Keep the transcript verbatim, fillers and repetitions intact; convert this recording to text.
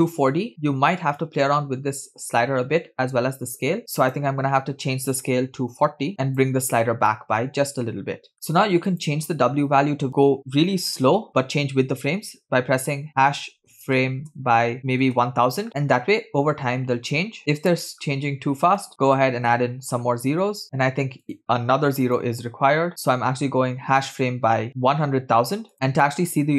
two forty. You might have to play around with this slider a bit as well as the scale. So I think I'm going to have to change the scale to forty and bring the slider back by just a little bit. So now you can change the W value to go really slow, but change with the frames by pressing hash frame by maybe one thousand, and that way over time they'll change. If they're changing too fast, go ahead and add in some more zeros, and I think another zero is required, so I'm actually going hash frame by one hundred thousand. And to actually see the